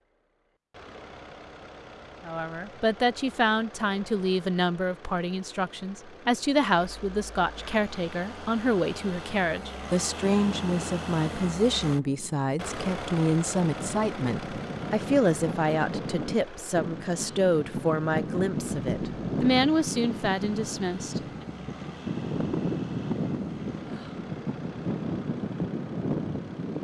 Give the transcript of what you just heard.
however, but that she found time to leave a number of parting instructions as to the house with the Scotch caretaker on her way to her carriage. The strangeness of my position, besides, kept me in some excitement. I feel as if I ought to tip some custode for my glimpse of it. The man was soon fed and dismissed.